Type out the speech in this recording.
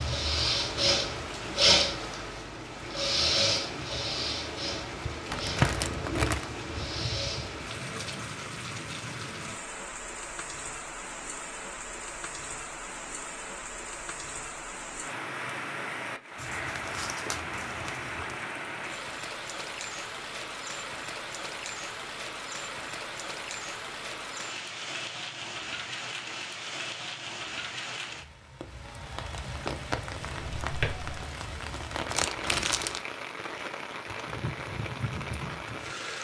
(no speech)